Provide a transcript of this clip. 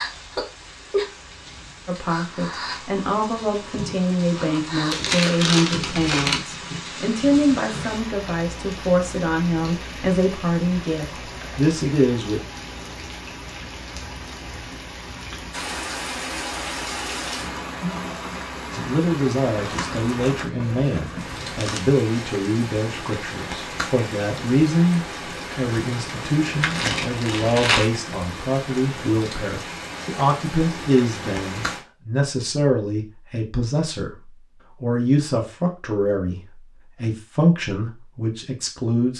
her pocket an envelope containing a banknote for 800 pounds, intending by some device to force it on him as a parting gift. This it is with little desire to study nature and man has ability to read their scriptures. For that reason, every institution and every law based on property will perish. The occupant is then necessarily a possessor, or usufructuary, a function which excludes